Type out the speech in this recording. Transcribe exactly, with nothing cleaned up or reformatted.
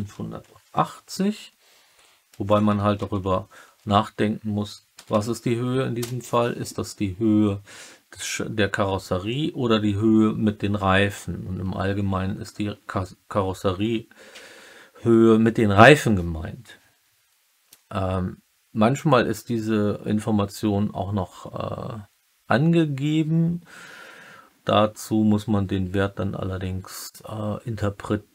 fünfhundert auf achtzig. Wobei man halt darüber nachdenken muss, was ist die Höhe in diesem Fall? Ist das die Höhe des, der Karosserie oder die Höhe mit den Reifen? Und im Allgemeinen ist die Karosseriehöhe mit den Reifen gemeint. Ähm, manchmal ist diese Information auch noch äh, angegeben. Dazu muss man den Wert dann allerdings äh, interpretieren.